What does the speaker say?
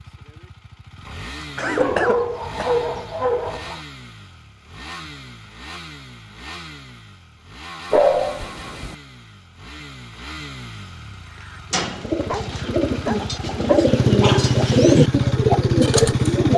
(no speech)